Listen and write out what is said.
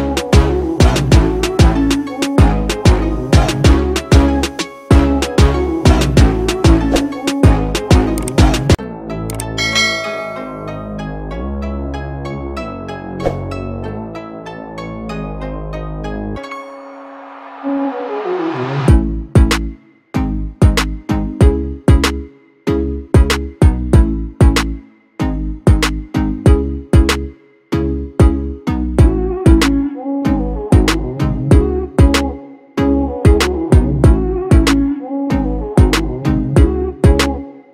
(no speech)